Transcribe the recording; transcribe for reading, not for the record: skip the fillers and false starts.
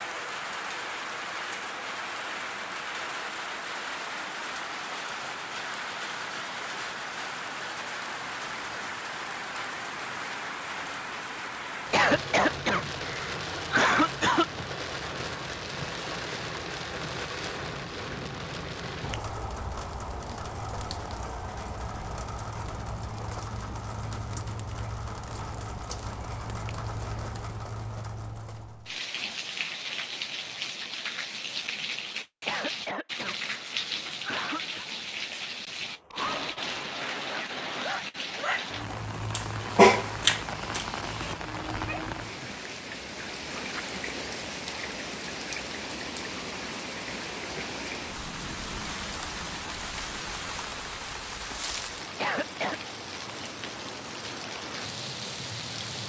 (no speech)